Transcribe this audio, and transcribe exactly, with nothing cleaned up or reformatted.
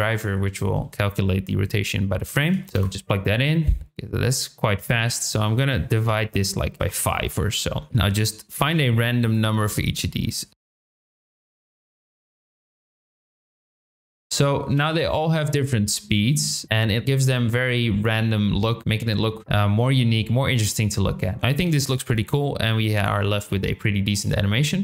driver, which will calculate the rotation by the frame. So just plug that in. That's quite fast. So I'm going to divide this like by five or so. Now just find a random number for each of these. So now they all have different speeds, and it gives them very random look, making it look uh, more unique, more interesting to look at. I think this looks pretty cool, and we are left with a pretty decent animation.